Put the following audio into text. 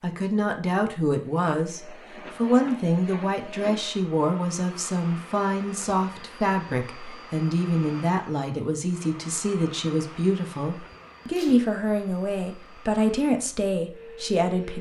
I could not doubt who it was. For one thing, the white dress she wore was of some fine, soft fabric, and even in that light it was easy to see that she was beautiful. Forgive me for hurrying away, but I daren't stay, she added